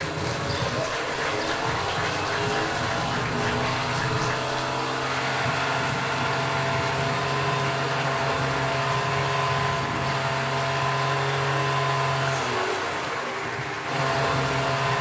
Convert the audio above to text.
(no speech)